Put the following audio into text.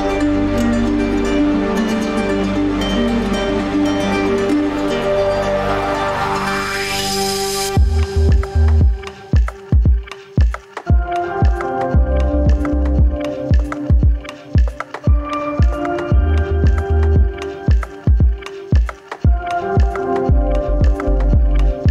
(no speech)